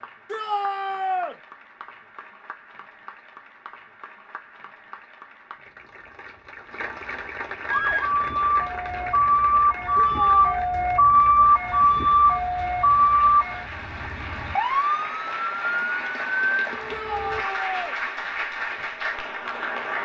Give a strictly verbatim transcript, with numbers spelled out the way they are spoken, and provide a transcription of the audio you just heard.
Run!